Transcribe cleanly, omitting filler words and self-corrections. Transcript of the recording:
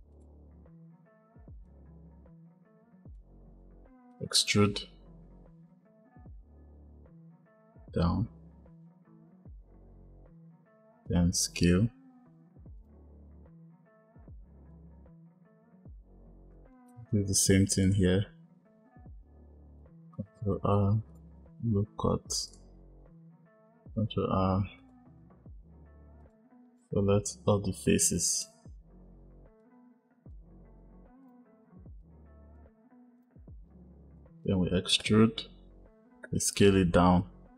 Extrude down, then scale, do the same thing here. Ctrl R, loop cut, Ctrl R, select all the faces. Then we extrude, we scale it down